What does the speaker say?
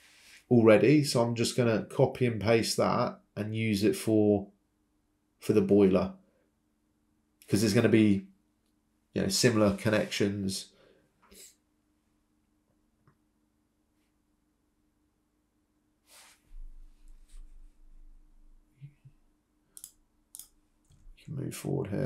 already, so I'm just going to copy and paste that and use it for the boiler, because there's going to be, you know, similar connections. You can move forward here.